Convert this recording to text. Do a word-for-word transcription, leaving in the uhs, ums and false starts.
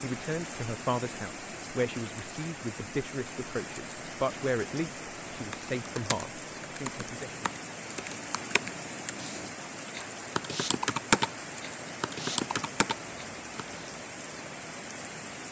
She returned to her father's house, where she was received with the bitterest reproaches, but where at least she was safe from harm, since her possessions.